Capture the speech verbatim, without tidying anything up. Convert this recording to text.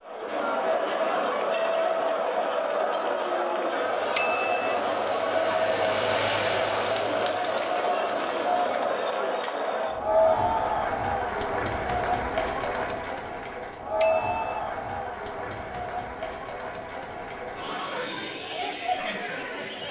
(no speech)